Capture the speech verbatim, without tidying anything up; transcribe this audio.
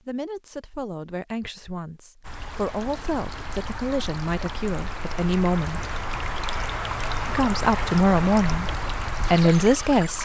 The minutes that followed were anxious ones, for all felt that a collision might occur at any moment. "He comes up tomorrow morning, and in this guess